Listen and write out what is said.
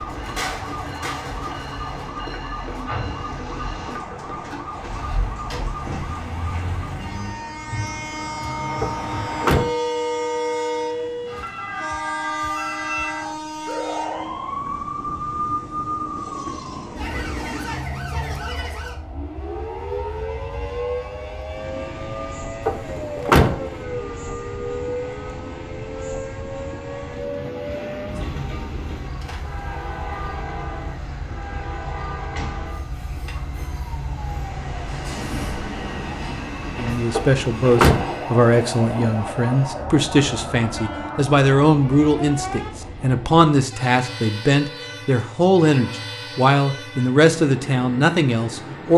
The especial boast of our excellent young friends, superstitious fancy, as by their own brutal instincts, and upon this task they bent their whole energy, while in the rest of the town nothing else, or